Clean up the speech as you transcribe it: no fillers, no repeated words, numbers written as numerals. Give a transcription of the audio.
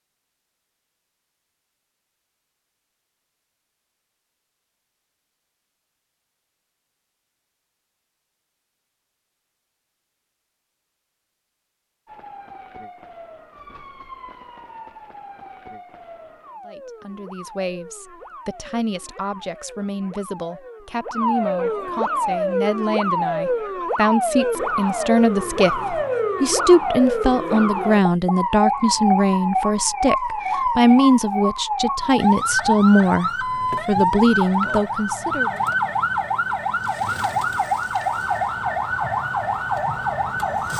Light under these waves, the tiniest objects remain visible. Captain Nemo, Conseil, Ned Land and I found seats in the stern of the skiff. We stooped and felt on the ground in the darkness and rain for a stick, by means of which to tighten it still more, for the bleeding, though considerable.